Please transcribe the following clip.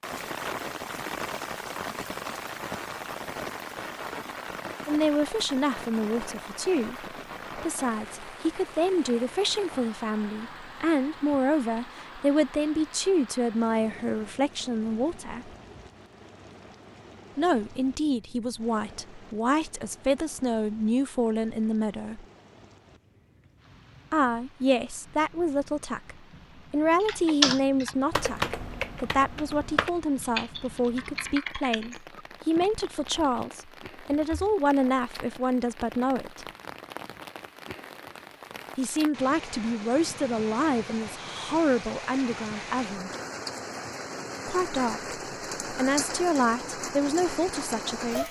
And there were fish enough in the water for 2. Besides, he could then do the fishing for the family, and, moreover, there would then be 2 to admire her reflection in the water. No, indeed, he was white as feather snow new fallen in the meadow. Ah, yes, that was little Tuk. In reality his name was not Tuk, but that was what he called himself before he could speak plain. He meant it for Charles, and it is all well enough if one does but know it. He seemed like to be roasted alive in this horrible underground oven. Quite dark, and as to a light, there was no thought of such a thing,